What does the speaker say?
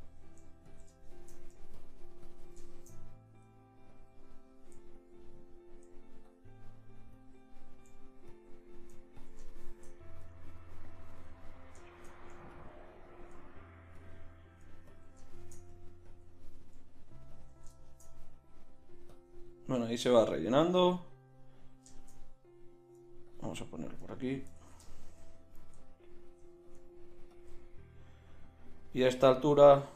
Bueno, ahí se va rellenando. Vamos a ponerlo por aquí. Y a esta altura